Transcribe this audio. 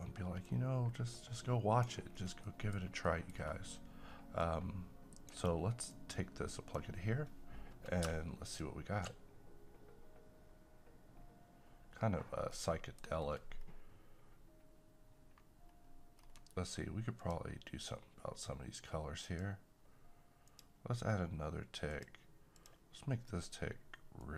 and be like, you know, just go watch it. Just go give it a try, you guys. So let's take this and plug it here, and let's see what we got. Kind of psychedelic. Let's see, we could probably do something about some of these colors here. Let's add another tick. Let's make this tick